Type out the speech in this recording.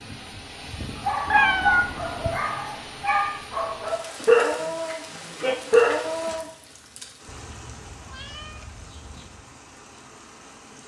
(no speech)